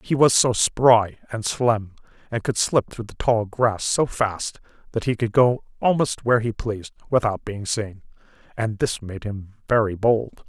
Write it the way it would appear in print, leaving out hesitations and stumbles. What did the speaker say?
He was so spry and slim, and could slip through the tall grass so fast that he could go almost where he pleased without being seen, and this made him very bold.